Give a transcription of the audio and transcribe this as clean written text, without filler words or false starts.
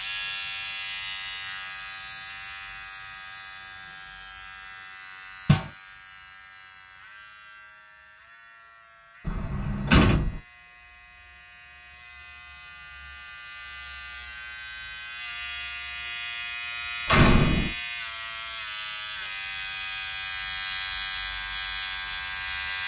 (no speech)